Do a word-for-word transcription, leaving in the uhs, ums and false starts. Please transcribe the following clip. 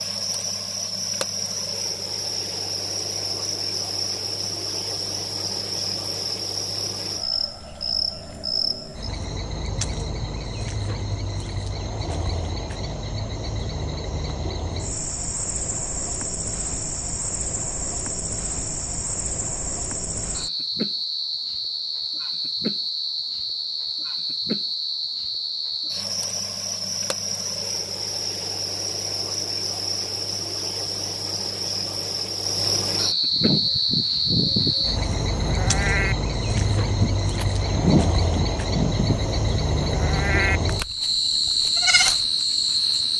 (no speech)